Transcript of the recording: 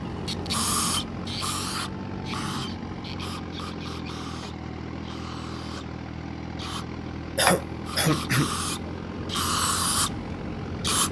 (no speech)